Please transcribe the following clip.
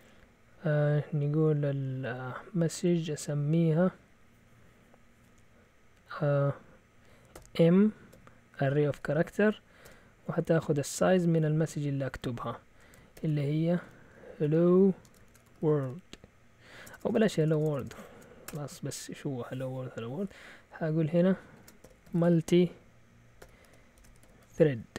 نقول المسج اسميها M array of character، وحتاخد السايز من المسج اللي اكتبها اللي هي hello world، او بلاش hello world خلاص، بس شو hello world. هقول هنا multi thread